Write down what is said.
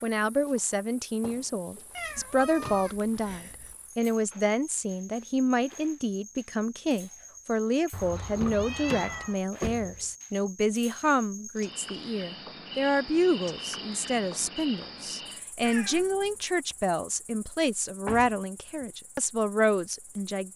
When Albert was 17 years old, his brother Baldwin died, and it was then seen that he might indeed become king, for Leopold had no direct male heirs. No busy hum greets the ear. There are bugles instead of spindles, and jingling church bells in place of rattling carriages, accessible roads and gigantic